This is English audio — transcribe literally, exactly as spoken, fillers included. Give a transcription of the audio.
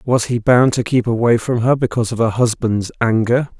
Was he bound to keep away from her because of her husband's anger?